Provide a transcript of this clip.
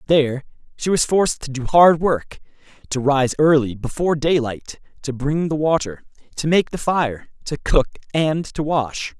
There, she was forced to do hard work, to rise early before daylight, to bring the water, to make the fire, to cook, and to wash.